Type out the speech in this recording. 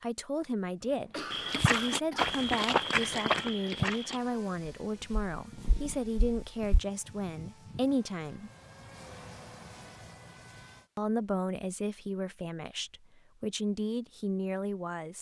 I told him I did. So he said to come back this afternoon anytime I wanted, or tomorrow. He said he didn't care just when. Anytime. On the bone as if he were famished, which indeed he nearly was.